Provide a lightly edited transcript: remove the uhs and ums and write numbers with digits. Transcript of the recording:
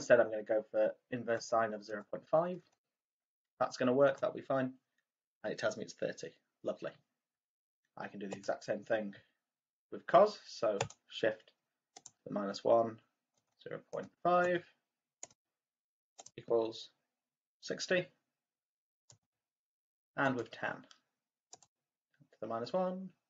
Instead, I'm going to go for inverse sine of 0.5. That's going to work, that'll be fine. And it tells me it's 30. Lovely. I can do the exact same thing with cos, so shift the -1, 0.5 equals 60. And with tan, to the -1,